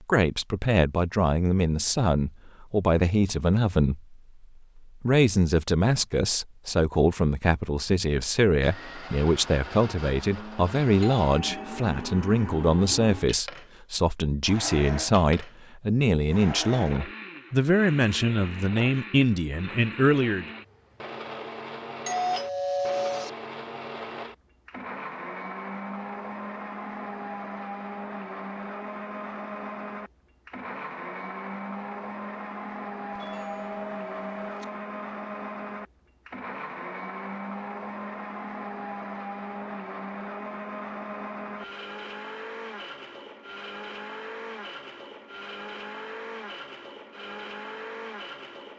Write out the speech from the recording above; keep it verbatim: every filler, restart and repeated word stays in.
grapes prepared by drying them in the sun or by the heat of an oven. Raisins of Damascus, so called from the capital city of Syria, near which they are cultivated, are very large, flat and wrinkled on the surface, soft and juicy inside, and nearly an inch long. The very mention of the name Indian in earlier